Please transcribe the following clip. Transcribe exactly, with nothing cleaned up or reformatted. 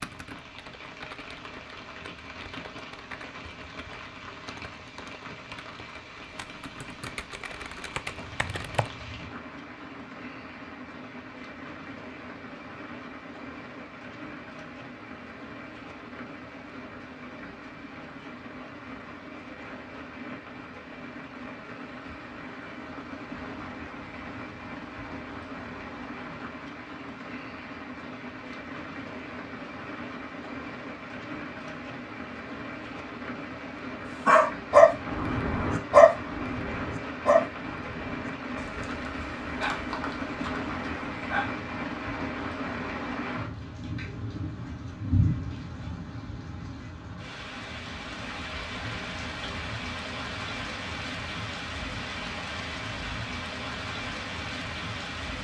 (no speech)